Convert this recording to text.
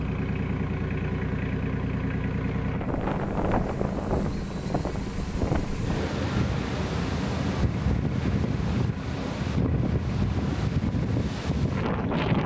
(no speech)